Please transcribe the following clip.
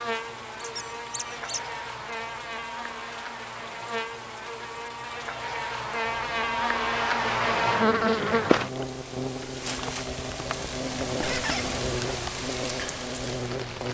(no speech)